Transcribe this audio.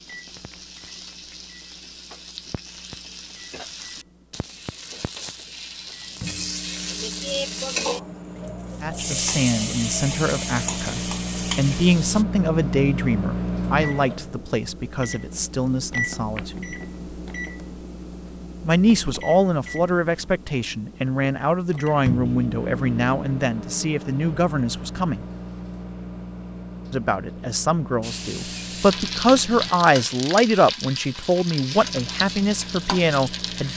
Patch of sand in the center of Africa, and being something of a daydreamer, I liked the place because of its stillness and solitude. My niece was all in a flutter of expectation and ran out of the drawing-room window every now and then to see if the new governess was coming. About it, as some girls do, but because her eyes lighted up when she told me what a happiness her piano had